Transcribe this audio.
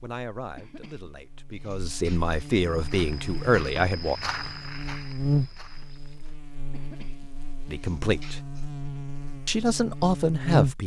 When I arrived, a little late, because in my fear of being too early, I had walked the complete. She doesn't often have people.